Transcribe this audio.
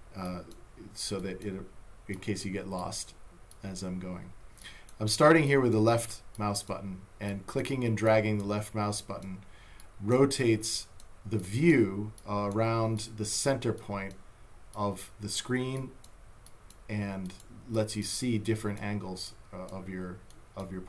so that in case you get lost as I'm going. I'm starting here with the left mouse button, and clicking and dragging the left mouse button rotates the view around the center point of the screen and lets you see different angles of your